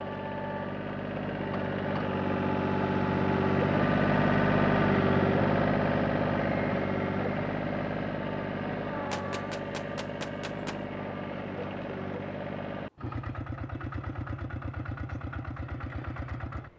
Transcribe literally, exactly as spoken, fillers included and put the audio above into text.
(no speech)